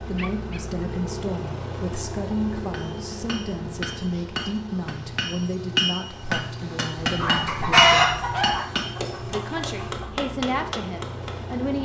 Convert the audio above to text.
The night was dead and stormy, with scudding clouds so dense as to make deep night when they did not plot and lie beneath the pilgrims. The country hastened after him, and when he